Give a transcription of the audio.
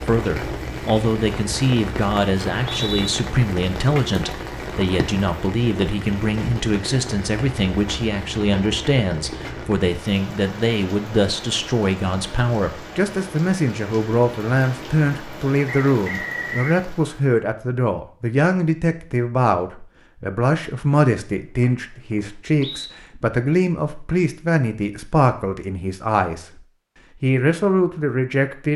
Further, although they conceive God as actually supremely intelligent, they yet do not believe that he can bring into existence everything which he actually understands, for they think that they would thus destroy God's power. Just as the messenger who brought the lamps turned to leave the room, a rap was heard at the door. The young detective bowed. A blush of modesty tinged his cheeks, but a gleam of pleased vanity sparkled in his eyes. He resolutely rejected